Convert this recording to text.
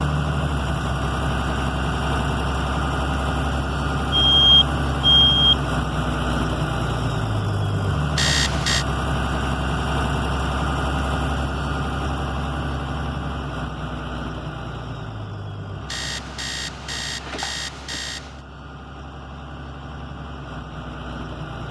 (no speech)